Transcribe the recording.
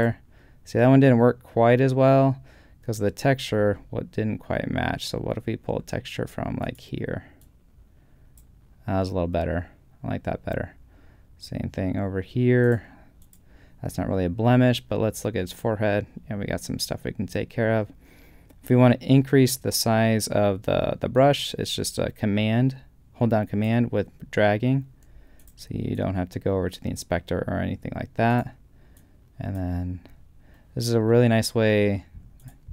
See, that one didn't work quite as well because the texture didn't quite match. So what if we pull texture from like here? That was a little better. I like that better. Same thing over here. That's not really a blemish, but let's look at his forehead, and we got some stuff we can take care of. If we want to increase the size of the brush, it's just a command. Hold down command with dragging. So you don't have to go over to the inspector or anything like that. And then this is a really nice way